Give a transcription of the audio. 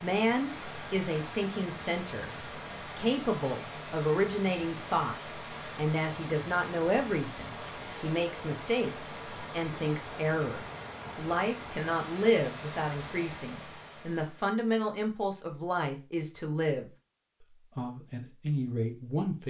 Man is a thinking center, capable of originating thought, and as he does not know everything, he makes mistakes and thinks error. Life cannot live without increasing, and the fundamental impulse of life is to live. At any rate, one